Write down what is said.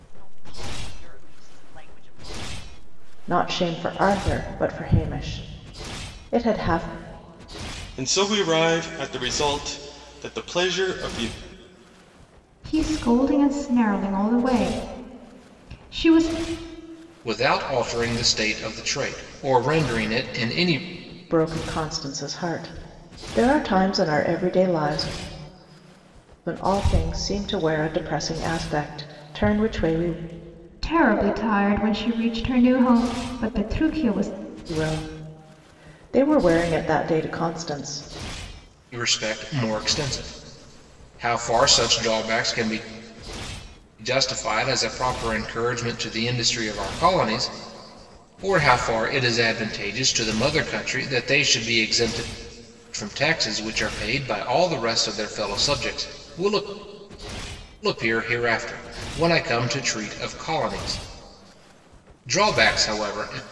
Not shame for Arthur, but for Hamish. It had happened. And so we arrive at the result that the pleasure of you... He's scolding and snarling all the way. She was... Without altering the state of the trait, or rendering it in any... broke in Constance's heart. There are times in our everyday lives when all things seem to wear a depressing aspect, turn which way we... Terribly tired when she reached her new home, but Petruchia was... Well, they were wearing it that day to Constance. In respect, more extensive. How far such drawbacks can be justified as a proper encouragement to the industry of our colonies, or how far it is advantageous to the mother country that they should be exempted from taxes which are paid by all the rest of their fellow subjects, will appear hereafter, when I come to treat of colonies. Drawbacks, however,